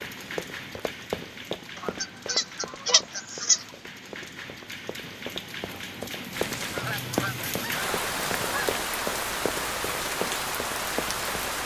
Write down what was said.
(no speech)